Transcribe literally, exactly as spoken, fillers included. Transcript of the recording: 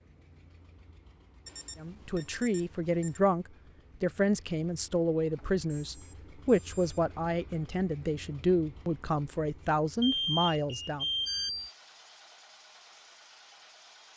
To a tree for getting drunk, their friends came and stole away the prisoners, which was what I intended they should do, would come for a thousand miles down.